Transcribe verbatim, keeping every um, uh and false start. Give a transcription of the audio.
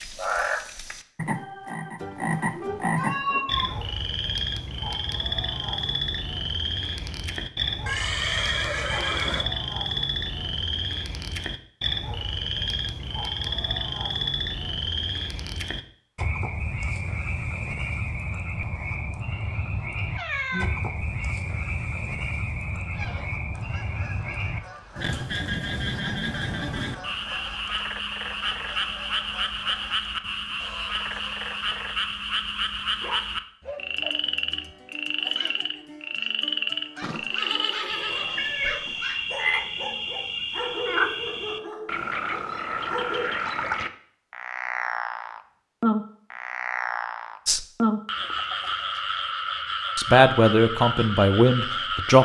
Bad weather accompanied by wind, the drop